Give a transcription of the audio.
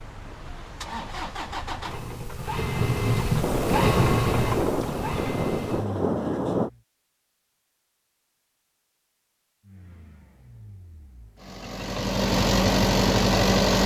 (no speech)